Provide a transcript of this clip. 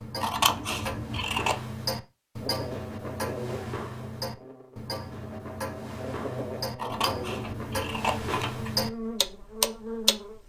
(no speech)